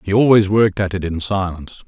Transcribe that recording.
He always worked at it in silence.